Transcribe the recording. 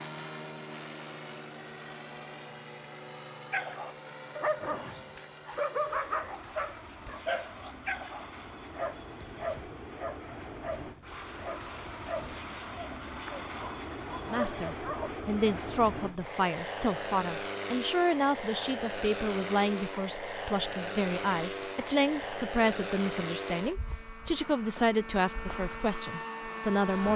Master, and they struck up the fire still hotter, and sure enough the sheet of paper was lying before Plushkin's very eyes. At length, surprised at the misunderstanding, Chichikov decided to ask the first question. But another